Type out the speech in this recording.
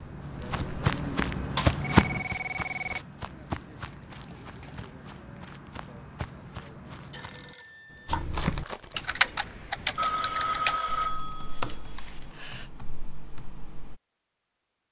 (no speech)